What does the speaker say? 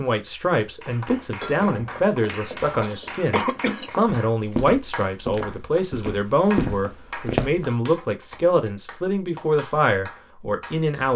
white stripes, and bits of down and feathers were stuck on their skin. Some had only white stripes all over the places where their bones were, which made them look like skeletons flitting before the fire, or in and out